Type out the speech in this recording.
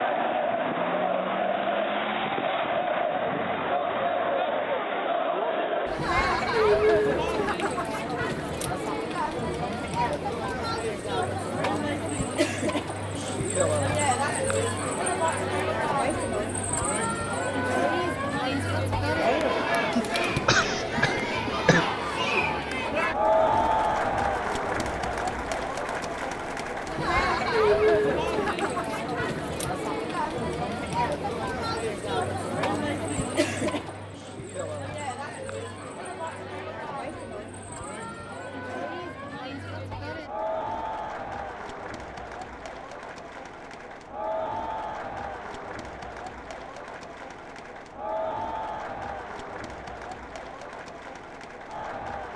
(no speech)